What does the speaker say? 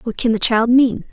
What can the child mean?